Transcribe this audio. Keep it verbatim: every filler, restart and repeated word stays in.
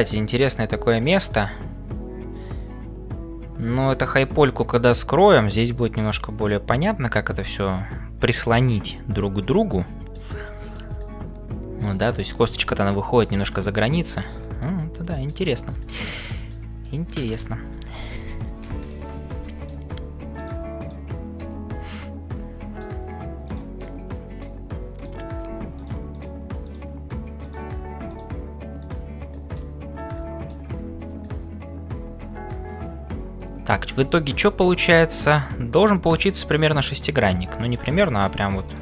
Кстати, интересное такое место. Но это хайпольку, когда скроем, здесь будет немножко более понятно, как это все прислонить друг к другу. Ну да, то есть косточка-то она выходит немножко за границы. А, это да, интересно. Интересно. Так, в итоге что получается? Должен получиться примерно шестигранник. Ну не примерно, а прям вот